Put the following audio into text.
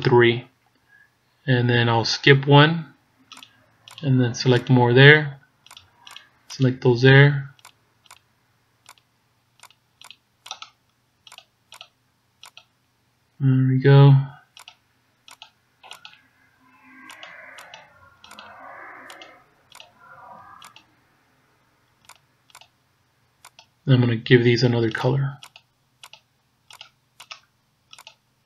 3, and then I'll skip 1 and then select more there, select those there, there we go. I'm going to give these another color.